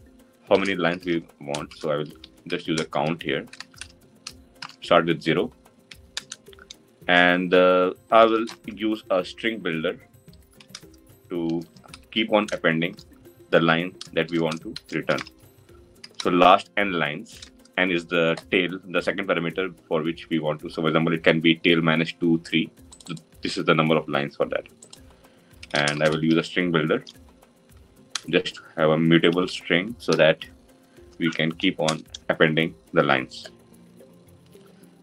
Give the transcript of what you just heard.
how many lines we want. So I will just use a count here. Start with 0. And I will use a string builder to keep on appending the line that we want to return. So last n lines, n is the tail, the second parameter for which we want to. So for example, it can be tail minus 2, 3. This is the number of lines for that. And I will use a string builder. Just have a mutable string so that we can keep on appending the lines.